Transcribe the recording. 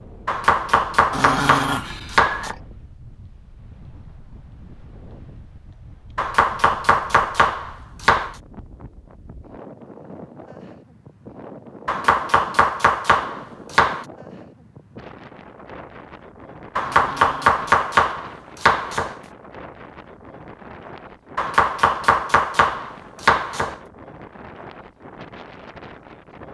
(no speech)